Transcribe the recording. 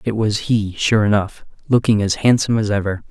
It was he, sure enough, looking as handsome as ever.